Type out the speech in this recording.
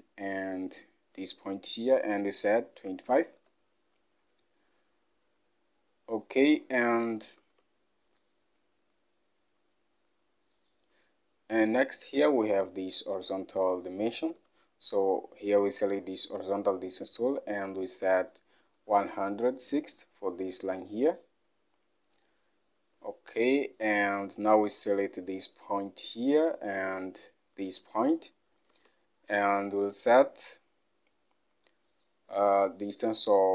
and this point here and reset 25. Okay, and next here we have this horizontal dimension. So here we select this horizontal distance tool and we set 106 for this line here. Okay, and now we select this point here and this point, and we'll set distance of